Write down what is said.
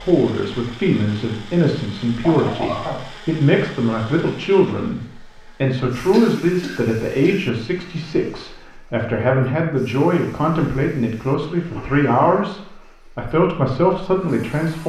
pores with feelings of innocence and purity. It mixed them like little children. And so true is this, that at the age of 66, after having had the joy of contemplating it closely for 3 hours, I felt myself suddenly transformed